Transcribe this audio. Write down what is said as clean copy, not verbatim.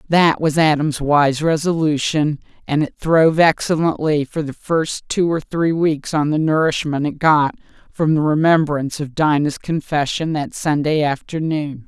That was Adam's wise resolution, and it throve excellently for the first 2 or 3 weeks on the nourishment it got from the remembrance of Dinah's confession that Sunday afternoon.